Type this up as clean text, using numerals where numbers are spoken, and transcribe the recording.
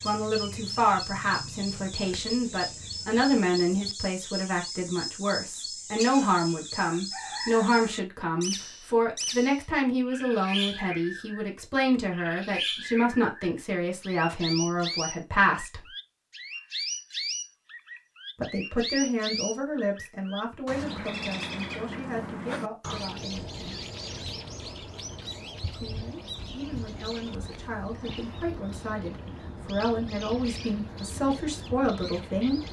gone a little too far, perhaps, in flirtation, but another man in his place would have acted much worse. And no harm should come, for the next time he was alone with Hetty, he would explain to her that she must not think seriously of him or of what had passed. But they put their hands over her lips and laughed away the protest until she had to give up the laughing. Even when Ellen was a child, had been quite one-sided, for Ellen had always been a selfish, spoiled little thing,